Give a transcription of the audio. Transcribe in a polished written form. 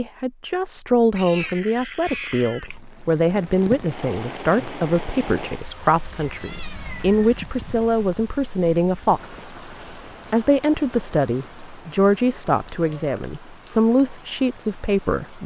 had just strolled home from the athletic field, where they had been witnessing the start of a paper chase cross-country, in which Priscilla was impersonating a fox. As they entered the study, Georgie stopped to examine some loose sheets of paper